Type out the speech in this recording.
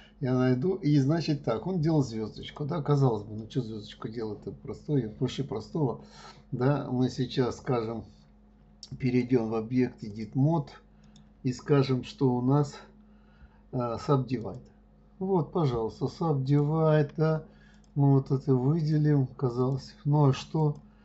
Я найду. И значит так, он делал звездочку. Да, казалось бы, ну что звездочку делать-то простое, проще простого. Да, мы сейчас скажем, перейдем в объект Edit Mode и скажем, что у нас Subdivide. Вот, пожалуйста, Subdivide, да. Мы вот это выделим, казалось. Ну а что?